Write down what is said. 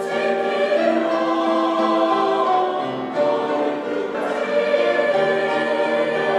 (no speech)